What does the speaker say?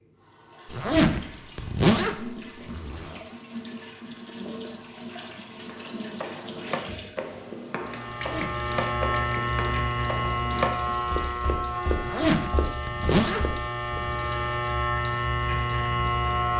(no speech)